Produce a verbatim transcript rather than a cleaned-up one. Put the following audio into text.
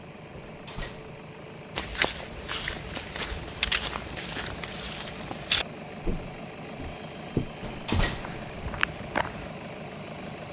(no speech)